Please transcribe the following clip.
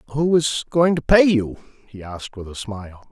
"Who is going to pay you?" he asked with a smile.